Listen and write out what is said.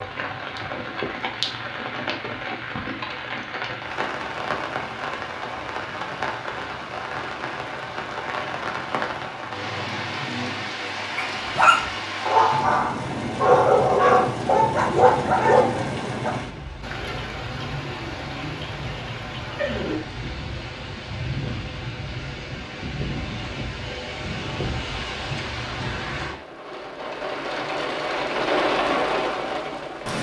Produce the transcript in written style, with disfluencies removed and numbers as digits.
(no speech)